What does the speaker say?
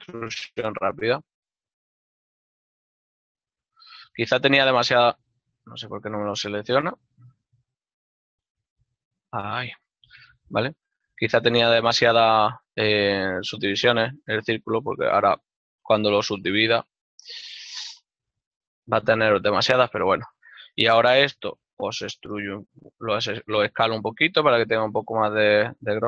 exclusión rápida. Quizá tenía demasiada... No sé por qué no me lo selecciona. Ahí. ¿Vale? Quizá tenía demasiadas subdivisiones en el círculo, porque ahora cuando lo subdivida va a tener demasiadas, pero bueno. Y ahora esto, pues lo escalo un poquito para que tenga un poco más de grosor.